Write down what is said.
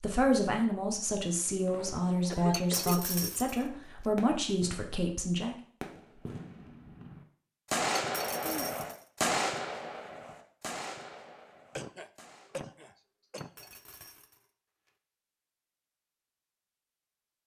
The furs of animals such as seals, otters, badgers, foxes, etc. were much used for capes and jackets.